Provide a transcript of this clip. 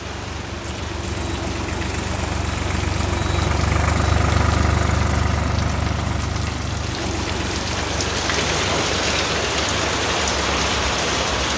(no speech)